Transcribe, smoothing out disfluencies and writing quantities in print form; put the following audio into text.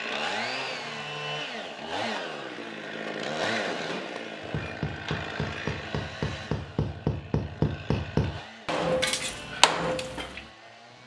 (no speech)